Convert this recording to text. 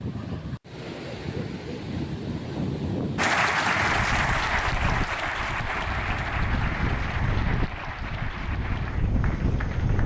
(no speech)